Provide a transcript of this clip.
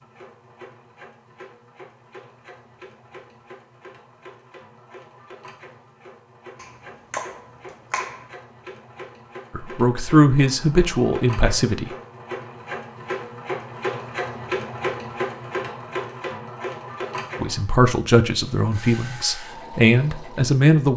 Broke through his habitual impassivity. Always impartial judges of their own feelings, and, as a man of the